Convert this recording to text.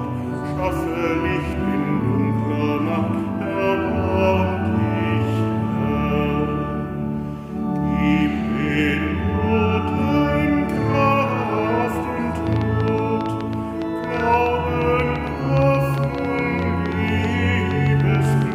(no speech)